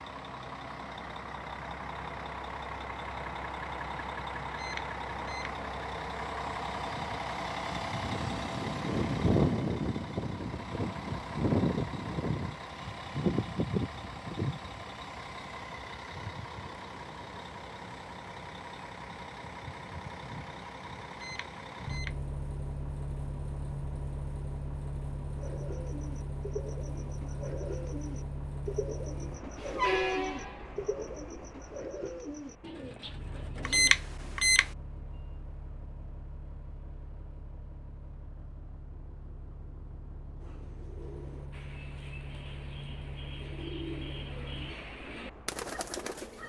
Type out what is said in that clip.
(no speech)